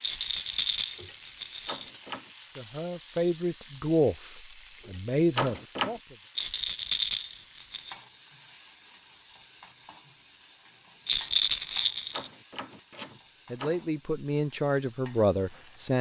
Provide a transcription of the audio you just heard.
to her favourite dwarf and made her proper. Had lately put me in charge of her brother, Sam.